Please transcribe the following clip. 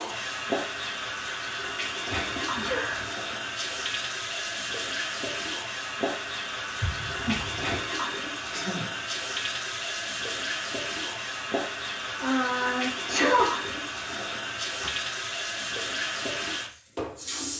(no speech)